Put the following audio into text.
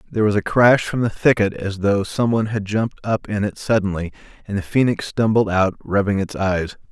There was a crash from the thicket as though someone had jumped up in it suddenly, and the phoenix stumbled out, rubbing its eyes.